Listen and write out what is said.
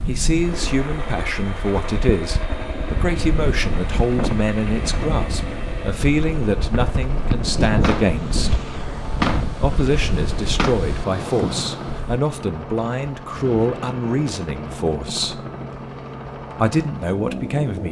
He sees human passion for what it is, a great emotion that holds men in its grasp, a feeling that nothing can stand against. Opposition is destroyed by force, an often blind, cruel, unreasoning force. I didn't know what became of me